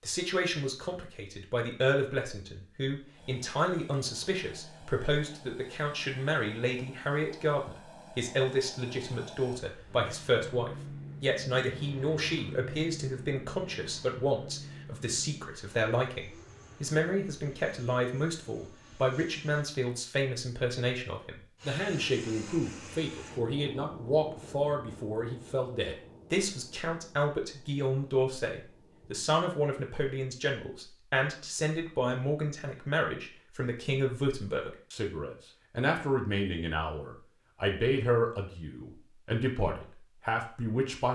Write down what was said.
The situation was complicated by the Earl of Blessington, who, entirely unsuspicious, proposed that the Count should marry Lady Harriet Gardiner, his eldest legitimate daughter by his first wife. Yet neither he nor she appears to have been conscious at once of the secret of their liking. His memory has been kept alive most of all by Richard Mansfield's famous impersonation of him. The handshaking proved fatal, for he had not walked far before he fell dead. This was Count Albert Guillaume d'Orsay, the son of one of Napoleon's generals, and descended by a morganatic marriage from the King of Württemberg. Cigarettes, and after remaining an hour, I bade her adieu, and departed, half bewitched by